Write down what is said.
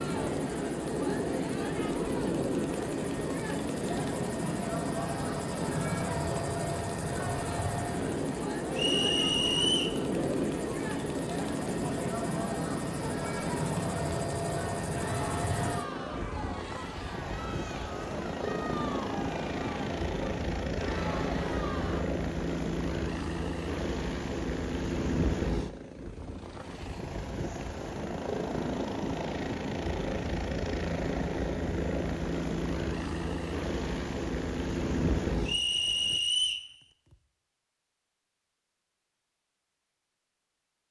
(no speech)